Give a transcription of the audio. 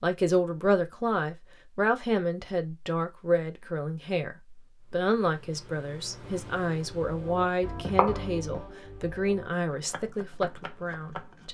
Like his older brother Clive, Ralph Hammond had dark red curling hair. But unlike his brothers, his eyes were a wide, candid hazel, the green iris thickly flecked with brown.